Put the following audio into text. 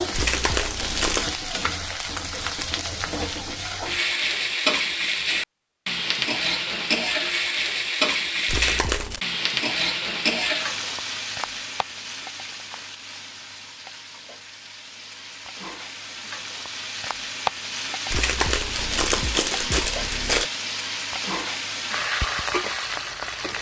(no speech)